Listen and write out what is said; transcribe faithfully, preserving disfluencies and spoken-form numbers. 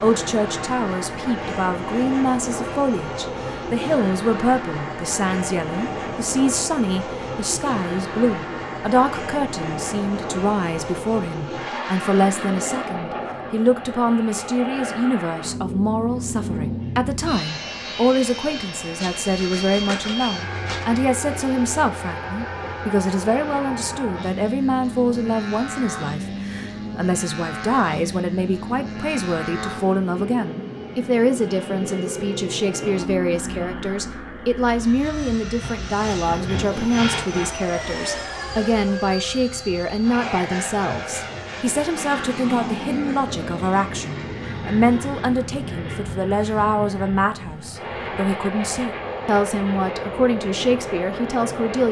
Old church towers peeped above green masses of foliage. The hills were purple, the sands yellow, the seas sunny, the skies blue. A dark curtain seemed to rise before him, and for less than a second, he looked upon the mysterious universe of moral suffering. At the time, all his acquaintances had said he was very much in love, and he had said so himself, frankly, because it is very well understood that every man falls in love once in his life, unless his wife dies, when it may be quite praiseworthy to fall in love again. If there is a difference in the speech of Shakespeare's various characters, it lies merely in the different dialogues which are pronounced for these characters, again by Shakespeare and not by themselves. He set himself to think out the hidden logic of her action, a mental undertaking fit for the leisure hours of a madhouse, though he couldn't see. Tells him what, according to Shakespeare, he tells Cordelia